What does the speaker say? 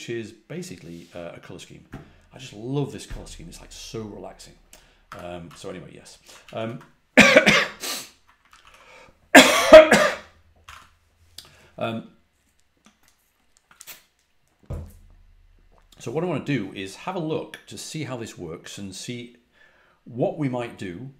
which is basically a color scheme. I just love this color scheme. It's like so relaxing. So anyway, yes. So what I want to do is have a look to see how this works and see what we might do